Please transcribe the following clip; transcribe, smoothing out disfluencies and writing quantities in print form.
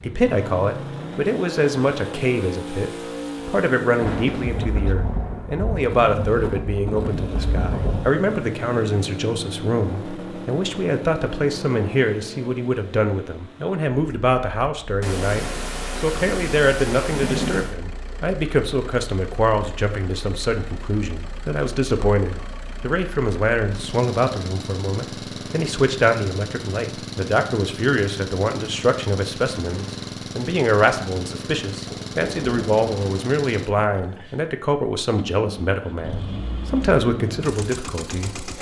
A pit, I call it, but it was as much a cave as a pit, part of it running deeply into the earth, and only about a third of it being open to the sky. I remember the counters in Sir Joseph's room, and wished we had thought to place some in here to see what he would have done with them. No one had moved about the house during the night, so apparently there had been nothing to disturb him. I had become so accustomed to Quarles jumping to some sudden conclusion that I was disappointed. The ray from his lantern swung about the room for a moment, then he switched on the electric light. The doctor was furious at the wanton destruction of his specimens, and being irascible and suspicious, fancied the revolver was merely a blind, and that the culprit was some jealous medical man. Sometimes with considerable difficulty,